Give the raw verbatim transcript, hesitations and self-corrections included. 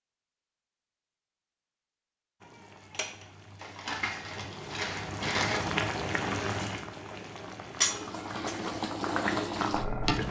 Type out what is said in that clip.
(no speech)